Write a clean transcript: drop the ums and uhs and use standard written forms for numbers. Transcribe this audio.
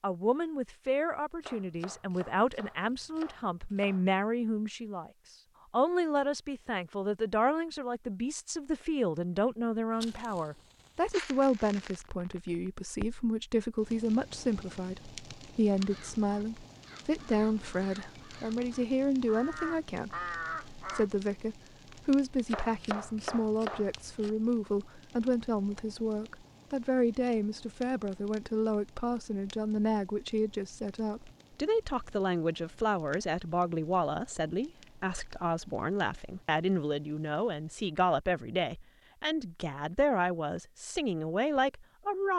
A woman with fair opportunities and without an absolute hump may marry whom she likes. Only let us be thankful that the darlings are like the beasts of the field and don't know their own power. That is the well-beneficed point of view, you perceive, from which difficulties are much simplified. He ended, smiling. Sit down, Fred. I'm ready to hear and do anything I can, said the vicar, who was busy packing some small objects for removal, and went on with his work. That very day Mr. Fairbrother went to Lowick Parsonage on the nag which he had just set up. "Do they talk the language of flowers at Bogley Wollah, Sedley?" asked Osborne, laughing. "Bad invalid, you know, and see Gollop every day. And gad, there I was, singing away like a